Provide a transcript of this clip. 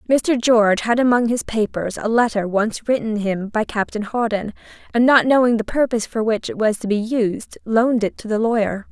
Mr. George had among his papers a letter once written him by Captain Hawdon, and not knowing the purpose for which it was to be used, loaned it to the lawyer.